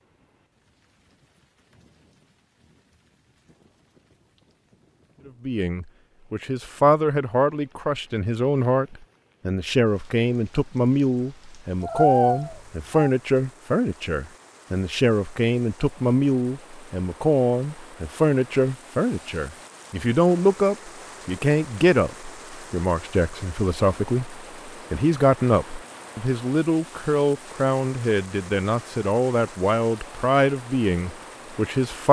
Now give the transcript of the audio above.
Of being, which his father had hardly crushed in his own heart, and the sheriff came and took my mule, and my corn, and furniture, and the sheriff came and took my mule, and my corn, and furniture. If you don't look up, you can't get up, remarks Jackson philosophically. And he's gotten up. His little curl-crowned head did there not sit all that wild pride of being, which his father